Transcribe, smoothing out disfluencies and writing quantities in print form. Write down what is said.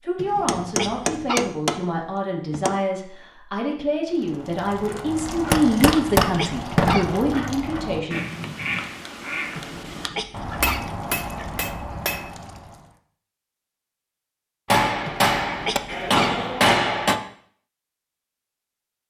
Should your answer not be favourable to my ardent desires, I declare to you that I will instantly leave the country to avoid the imputation.